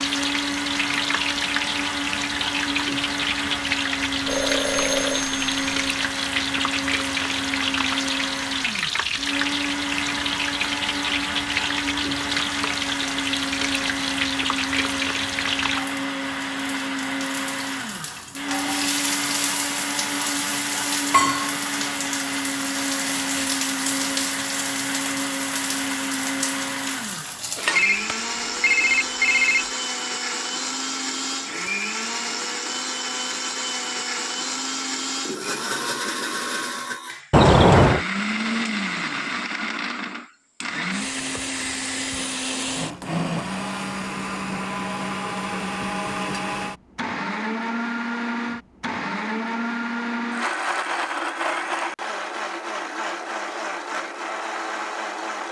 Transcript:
(no speech)